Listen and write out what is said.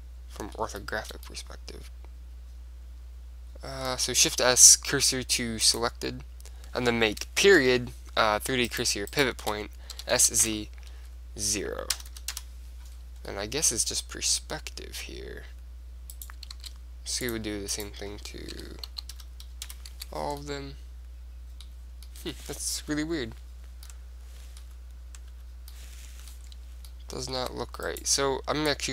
from orthographic perspective. So Shift S, cursor to selected, and then make period 3D cursor pivot point SZ 0. And I guess it's just perspective here. So we would do the same thing to all of them. That's really weird. Does not look right. So I'm actually